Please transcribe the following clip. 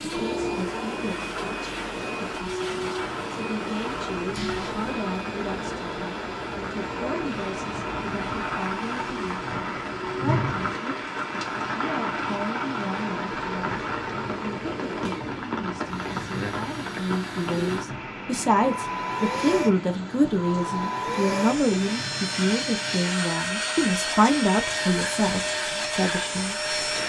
Besides, the king will get good reason to anomaly if you are doing wrong. You must find out for yourself, said the king.